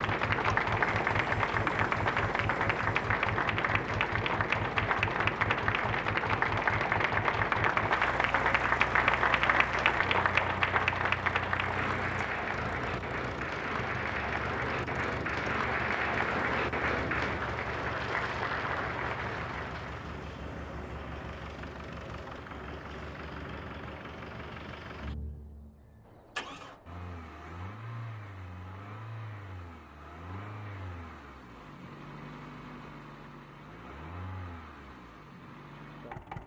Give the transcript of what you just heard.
(no speech)